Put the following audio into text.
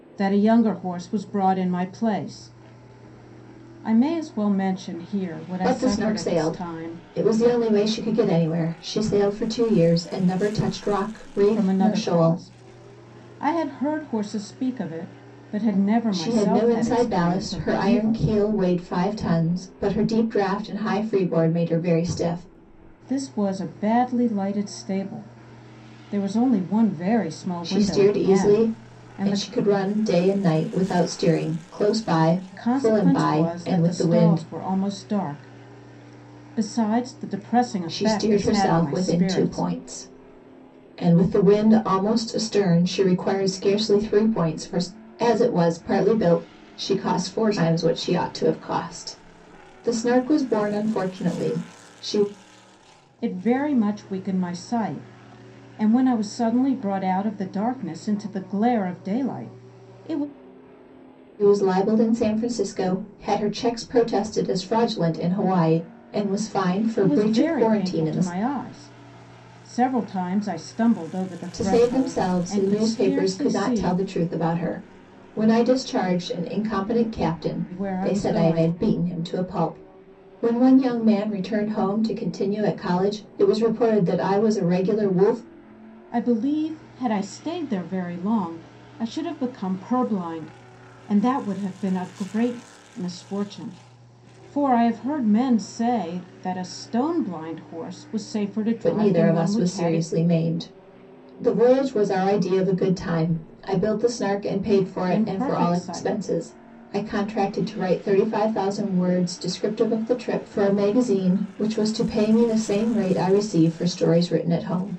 that a younger horse was brought in my place. I may as well mention here what I suffered at this time. It was the only way she could get anywhere. She sailed for 2 years and never touched rock, reef, nor shoal. I had heard horses speak of it, but had never myself had experience. She had no inside ballast. Her iron keel weighed 5 tons, but her deep draft and high freeboard made her very stiff. This was a badly lighted stable. There was only one very small window. She steered easily, and she could run day and night without steering, close by, full and by, and with the wind. The stalls were almost dark. Besides the depressing effect, she steered herself within 2 points. And with the wind almost astern, she required scarcely 3 points, for as it was partly built, she cost 4 times what she ought to have cost. The Snark was born unfortunately. It very much weakened my sight, and when I was suddenly brought out of the darkness into the glare of daylight, it was libeled in San Francisco, had her checks protested as fraudulent in Hawaii, and was fined for breach of quarantine in my eyes. Several times I stumbled over the threshold. To save themselves, the newspapers could not tell the truth about her. When I discharged an incompetent captain, they said I had beaten him to a pulp. When one young man returned home to continue at college, it was reported that I was a regular wolf. I believe, had I stayed there very long, I should have become purblind, and that would have been a great misfortune. For I have heard men say that a stone-blind horse was safer to drive. But neither of us was seriously maimed. The voyage was our idea of a good time. I built the Snark and paid for it and for all expenses. I contracted to write 35,000 words descriptive of the trip for a magazine, which was to pay me the same rate I received for stories written at home.